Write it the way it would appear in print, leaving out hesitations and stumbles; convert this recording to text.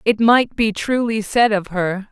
It might be truly said of her,